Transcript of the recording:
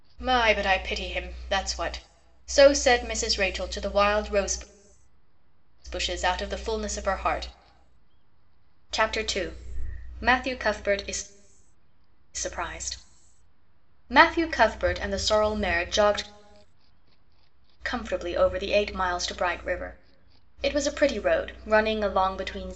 My, but I pity him, that's what." So said Mrs. Rachel to the wild rose bushes out of the fullness of her heart. Chapter II. Matthew Cuthbert is surprised. Matthew Cuthbert and the sorrel mare jogged comfortably over the 8 miles to Bright River. It was a pretty road, running along between